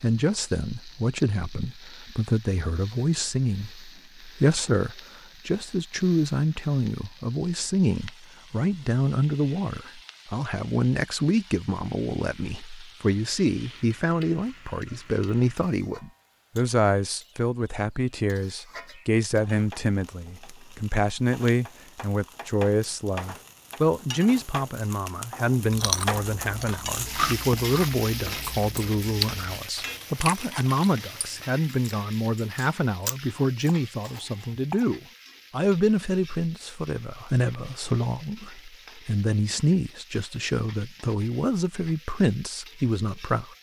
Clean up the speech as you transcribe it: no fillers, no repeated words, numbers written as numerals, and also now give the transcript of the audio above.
And just then, what should happen but that they heard a voice singing. Yes, sir, just as true as I'm telling you, a voice singing right down under the water. I'll have one next week if Mama will let me. For you see, he found he liked parties better than he thought he would. Those eyes, filled with happy tears, gazed at him timidly, compassionately, and with joyous love. Well, Jimmy's papa and mama hadn't been gone more than half an hour before the little boy duck called to Lulu and Alice. The papa and mama ducks hadn't been gone more than half an hour before Jimmy thought of something to do. I have been a fairy prince forever and ever so long. And then he sneezed, just to show that though he was a fairy prince, he was not proud.